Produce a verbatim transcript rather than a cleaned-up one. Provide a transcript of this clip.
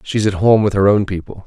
She's at home with her own people.